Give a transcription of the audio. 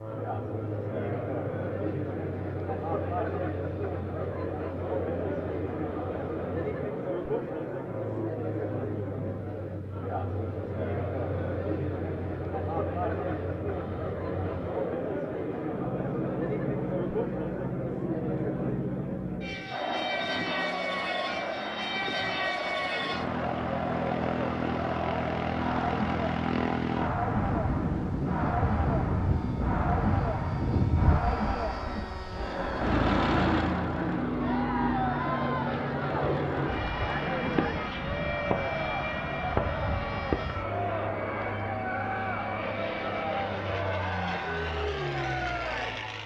(no speech)